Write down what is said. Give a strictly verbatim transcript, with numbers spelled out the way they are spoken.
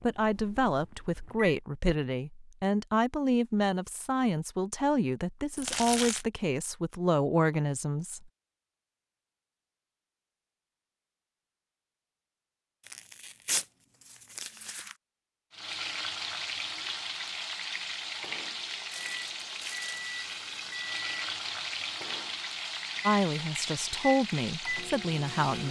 but I developed with great rapidity, and I believe men of science will tell you that this is always the case with low organisms. Riley has just told me, said Lena Houghton,